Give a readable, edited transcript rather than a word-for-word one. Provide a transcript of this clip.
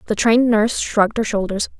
The trained nurse shrugged her shoulders.